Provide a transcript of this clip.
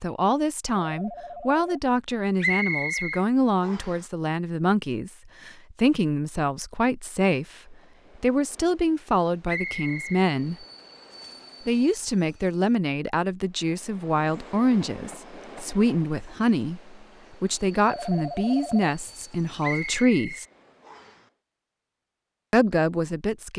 Though all this time, while the doctor and his animals were going along towards the land of the monkeys, thinking themselves quite safe, they were still being followed by the king's men. They used to make their lemonade out of the juice of wild oranges, sweetened with honey, which they got from the bees' nests in hollow trees. Gub-Gub was a bit scared